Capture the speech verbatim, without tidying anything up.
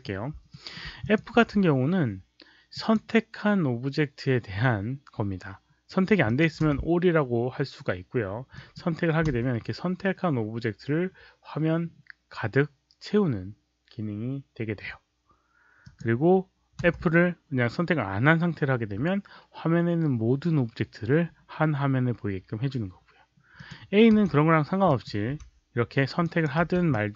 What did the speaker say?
할게요. F 같은 경우는 선택한 오브젝트에 대한 겁니다. 선택이 안 돼 있으면 all이라고 할 수가 있고요. 선택을 하게 되면 이렇게 선택한 오브젝트를 화면 가득 채우는 기능이 되게 돼요. 그리고 F를 그냥 선택을 안 한 상태로 하게 되면 화면에 있는 모든 오브젝트를 한 화면에 보이게끔 해주는 거고요. A는 그런 거랑 상관없이 이렇게 선택을 하든 말든